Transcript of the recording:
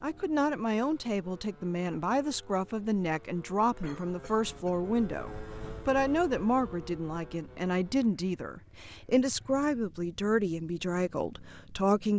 I could not at my own table take the man by the scruff of the neck and drop him from the first-floor window. But I know that Margaret didn't like it, and I didn't either. Indescribably dirty and bedraggled, talking